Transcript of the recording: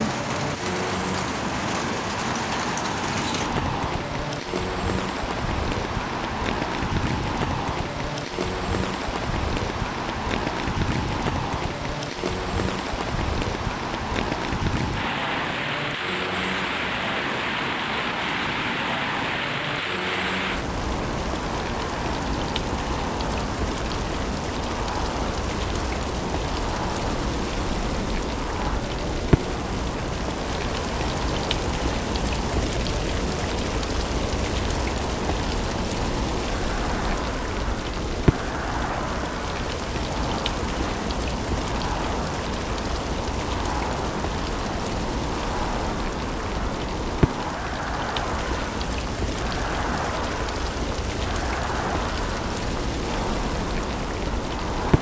(no speech)